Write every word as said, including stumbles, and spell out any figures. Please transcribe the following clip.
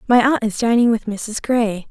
My aunt is dining with Missus Gray.